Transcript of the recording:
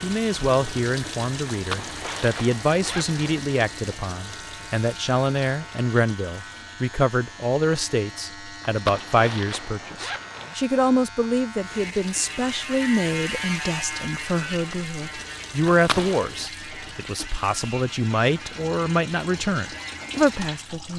We may as well here inform the reader that the advice was immediately acted upon, and that Challoner and Grenville recovered all their estates at about 5 years' purchase. She could almost believe that he had been specially made and destined for her good. You were at the wars. It was possible that you might or might not return. Never passed with him.